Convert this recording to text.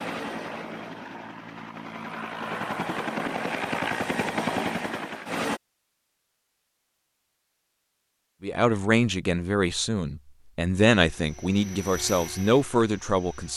Be out of range again very soon, and then I think we need give ourselves no further trouble